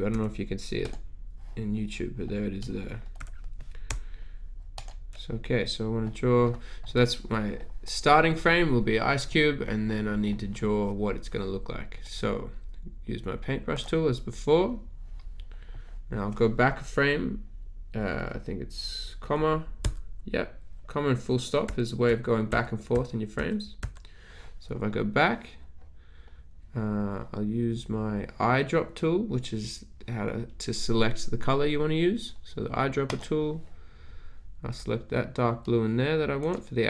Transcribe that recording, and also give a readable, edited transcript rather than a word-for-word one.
I don't know if you can see it in YouTube, but there it is there. So okay, so I want to draw, so that's my starting frame will be ice cube, and then I need to draw what it's going to look like. So use my paintbrush tool as before. Now I'll go back a frame, I think it's comma, yep, comma and full stop is a way of going back and forth in your frames. So if I go back, I'll use my eyedrop tool, which is how to select the color you want to use. So the eyedropper tool, I'll select that dark blue in there that I want for the